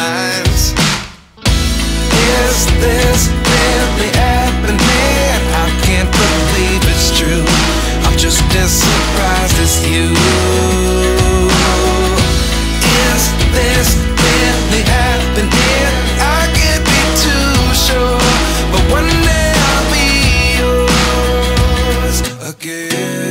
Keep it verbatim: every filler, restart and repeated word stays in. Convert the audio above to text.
Is this really happening? I can't believe it's true. I'm just as surprised as you. Is this really happening? I can't be too sure, but one day I'll be yours again.